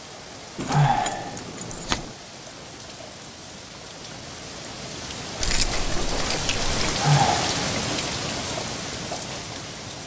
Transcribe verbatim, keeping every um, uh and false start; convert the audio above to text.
(no speech)